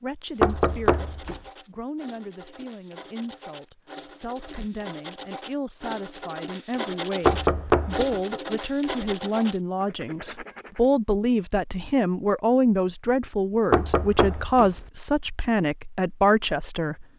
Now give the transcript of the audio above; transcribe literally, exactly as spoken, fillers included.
Wretched in spirit, groaning under the feeling of insult, self-condemning, and ill-satisfied in every way, Bold returned to his London lodgings. Bold believed that to him were owing those dreadful words which had caused such panic at Barchester.